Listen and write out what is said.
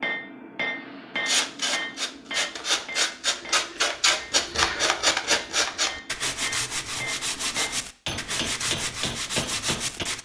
(no speech)